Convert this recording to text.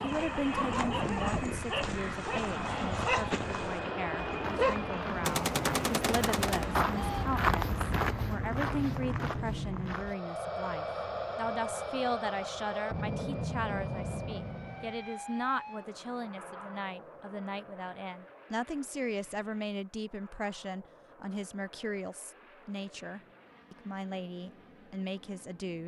He would have been taken for more than 6 years of age, from his perfectly white hair, his wrinkled brow, his livid lips, and his countenance, where everything breathed depression and weariness of life. Thou dost feel that I shudder, my teeth chatter as I speak, yet it is not with the chilliness of the night without end. Nothing serious ever made a deep impression on his mercurial nature. My lady, and make his adieux.